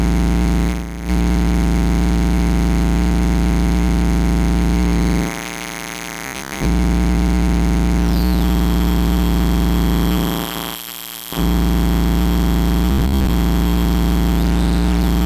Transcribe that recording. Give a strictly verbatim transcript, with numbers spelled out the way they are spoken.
(no speech)